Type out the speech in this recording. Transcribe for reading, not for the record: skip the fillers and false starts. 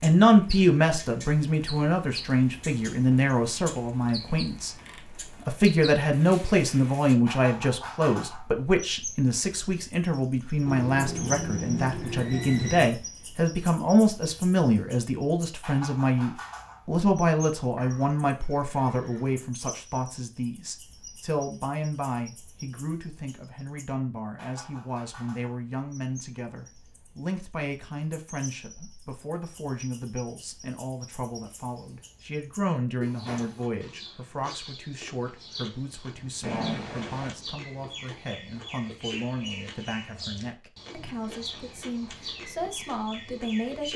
And non-piu Mesta brings me to another strange figure in the narrow circle of my acquaintance. A figure that had no place in the volume which I have just closed, but which, in the 6 weeks interval between my last record and that which I begin today, has become almost as familiar as the oldest friends of my youth. Little by little I won my poor father away from such thoughts as these, till by and by he grew to think of Henry Dunbar as he was when they were young men together, linked by a kind of friendship before the forging of the bills and all the trouble that followed. She had grown during the homeward voyage. Her frocks were too short, her boots were too small, her bonnets tumbled off her head and hung forlornly at the back of her neck. The trousers, it seemed, so small that they made as